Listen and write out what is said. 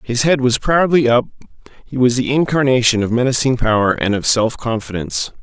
His head was proudly up. He was the incarnation of menacing power and of self-confidence.